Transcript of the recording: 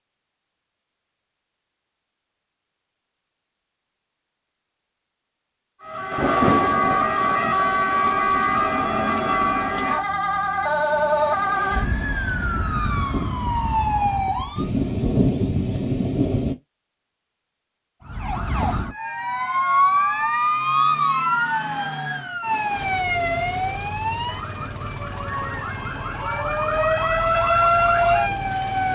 (no speech)